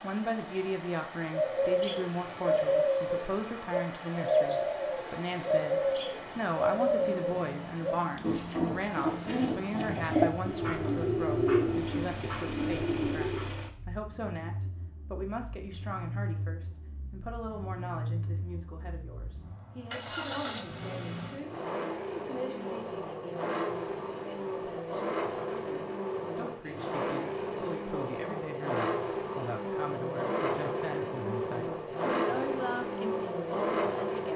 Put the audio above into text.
Won by the beauty of the offering, Daisy grew more cordial, and proposed retiring to the nursery, but Nan said, "No, I want to see the boys, and the barn," and ran off, swinging her hat by one string till it broke, and she left it to its fate in the grass. "I hope so, Nat, but we must get you strong and hearty first, and put a little more knowledge into this musical head of yours." He had put on his learning suit, and as you may be aware, the annual adoration. "Don't preach, Dickie. Holy Toby every day of your life," called out the Commodore, who just then pulled in sight. He was going to laugh impudently as he began.